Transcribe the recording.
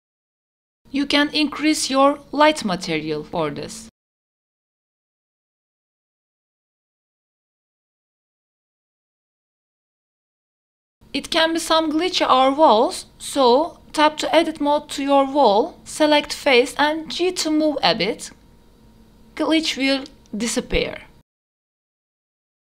You can increase your light material for this. It can be some glitchy or walls, so tap to edit mode to your wall, select face and G to move a bit. Glitch will disappear.